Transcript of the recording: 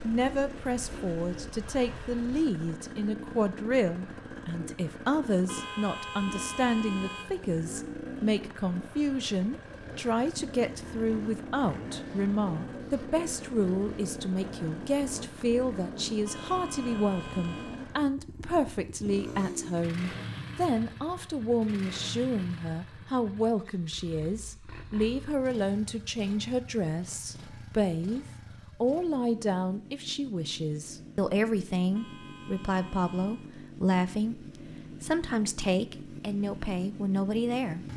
Never press forward to take the lead in a quadrille, and if others, not understanding the figures, make confusion, try to get through without remark. The best rule is to make your guest feel that she is heartily welcome and perfectly at home. Then, after warmly assuring her how welcome she is, leave her alone to change her dress, bathe, or lie down if she wishes. "Feel everything," replied Pablo, laughing. "Sometimes take and no pay when nobody there."